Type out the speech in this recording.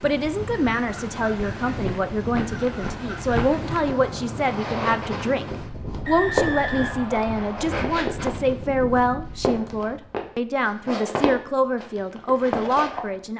But it isn't good manners to tell your company what you're going to give them to eat, so I won't tell you what she said we could have to drink. Won't you let me see Diana just once to say farewell? She implored. Way down through the sere clover field, over the log bridge, and